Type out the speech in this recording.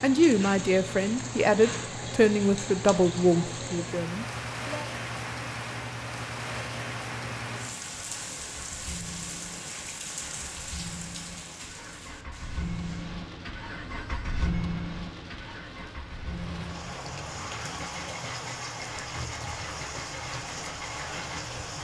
"And you, my dear friend," he added, turning with redoubled warmth to the German.